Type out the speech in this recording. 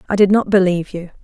I did not believe you.